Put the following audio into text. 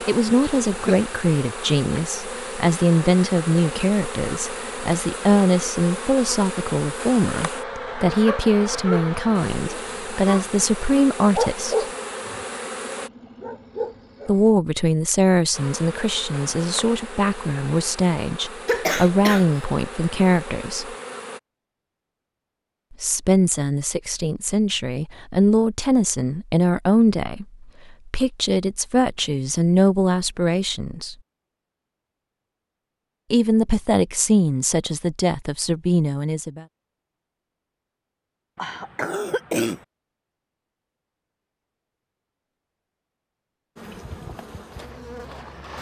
It was not as a great creative genius, as the inventor of new characters, as the earnest and philosophical reformer, that he appears to mankind, but as the supreme artist. The war between the Saracens and the Christians is a sort of background or stage, a rallying point for the characters. Spenser in the 16th century and Lord Tennyson in our own day pictured its virtues and noble aspirations. Even the pathetic scenes such as the death of Zerbino and Isabella